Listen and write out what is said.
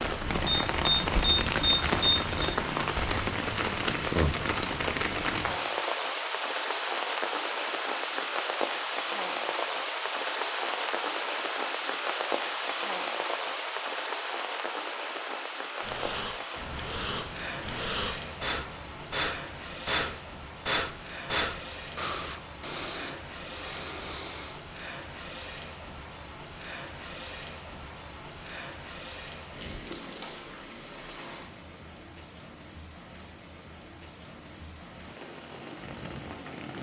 (no speech)